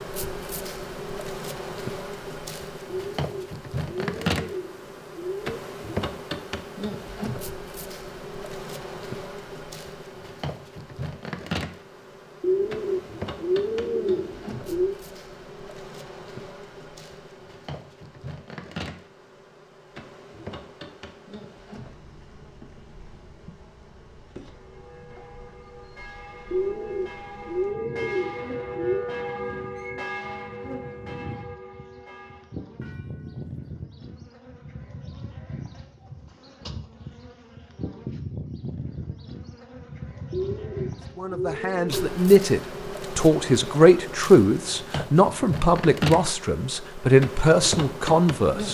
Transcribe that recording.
One of the hands that knitted, taught his great truths, not from public rostrums, but in personal converse.